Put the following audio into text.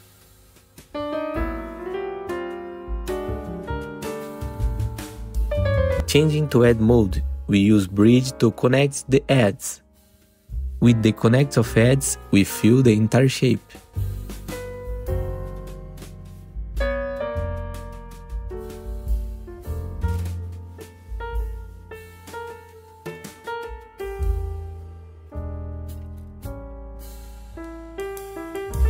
Changing to ad mode, we use Bridge to connect the ads. With the connect of ads, we fill the entire shape.